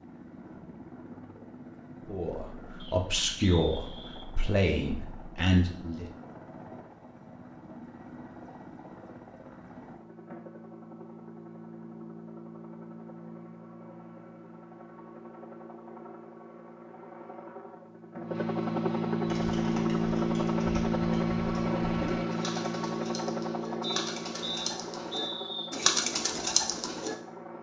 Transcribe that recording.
Poor, obscure, plain, and lit.